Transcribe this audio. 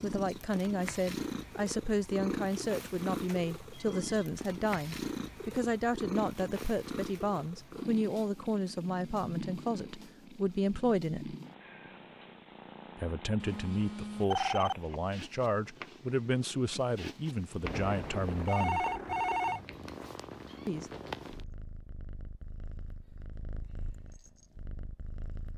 With a like cunning, I said, I suppose the unkind search would not be made till the servants had dined, because I doubted not that the pert Betty Barnes, who knew all the corners of my apartment and closet, would be employed in it. To have attempted to meet the full shock of a lion's charge would have been suicidal, even for the giant Tarmangani. Please.